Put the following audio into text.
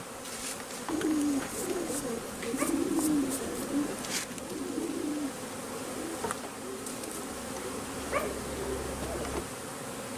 (no speech)